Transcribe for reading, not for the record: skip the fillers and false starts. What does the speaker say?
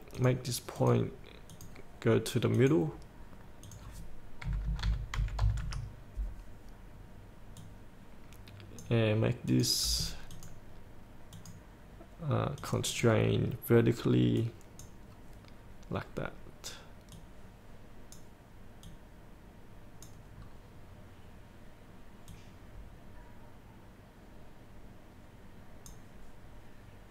make this point go to the middle. And make this constraint vertically like that.